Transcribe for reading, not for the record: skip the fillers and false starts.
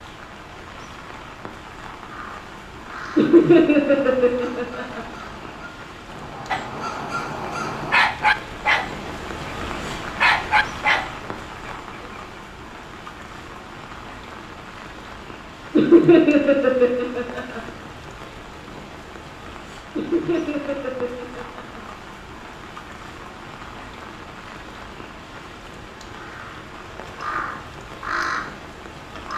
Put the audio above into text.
(no speech)